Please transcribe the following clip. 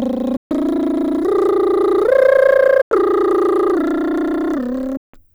(no speech)